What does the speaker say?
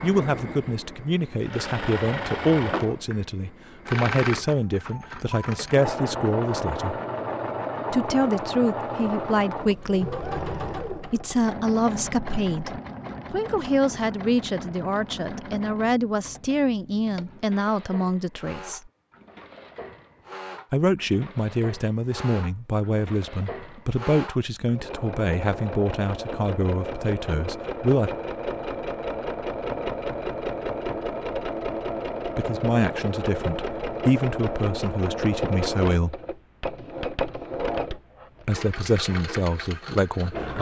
You will have the goodness to communicate this happy event to all the ports in Italy, for my head is so indifferent that I can scarcely scrawl this letter. To tell the truth, he replied quickly, it's a love escapade. Twinkleheels had reached the orchard and already was steering in and out among the trees. I wrote you, my dearest Emma, this morning by way of Lisbon, but a boat which is going to Torbay, having brought out a cargo of potatoes, because my actions are different, even to a person who has treated me so ill, as they're possessing themselves of Leghorn.